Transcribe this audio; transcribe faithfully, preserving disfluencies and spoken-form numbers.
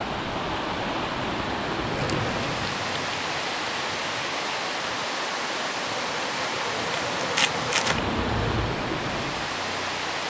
(no speech)